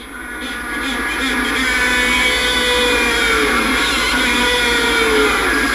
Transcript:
(no speech)